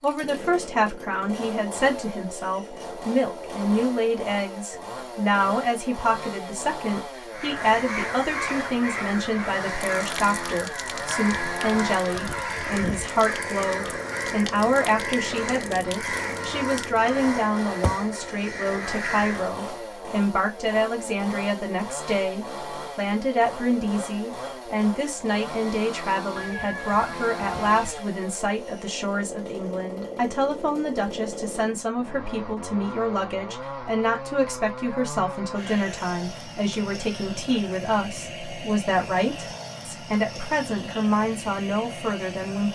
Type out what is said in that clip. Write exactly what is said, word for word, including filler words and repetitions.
Over the first half-crown he had said to himself, milk and new-laid eggs. Now, as he pocketed the second, he added the other two things mentioned by the parish doctor, soup and jelly, and his heart glowed. An hour after she had read it, she was driving down the long straight road to Cairo, embarked at Alexandria the next day, landed at Brindisi, and this night and day traveling had brought her at last within sight of the shores of England. I telephoned the Duchess to send some of her people to meet your luggage, and not to expect you herself until dinner time, as you were taking tea with us. Was that right? And at present her mind saw no further than